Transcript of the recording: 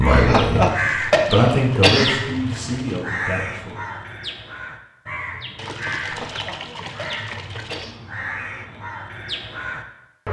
But I think the CEO is better for it.